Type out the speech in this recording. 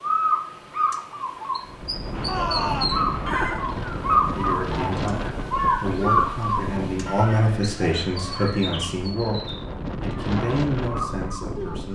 Award comprehending all manifestations of the unseen world, and conveying no sense of personal